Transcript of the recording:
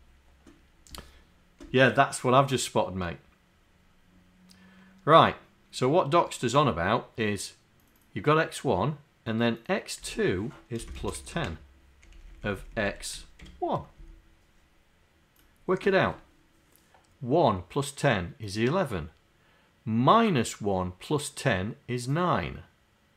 Yeah, that's what I've just spotted, mate. Right, so what Dockster's on about is you've got x1 and then x2 is plus 10 of x1. Work it out. 1 plus 10 is 11. Minus 1 plus 10 is 9.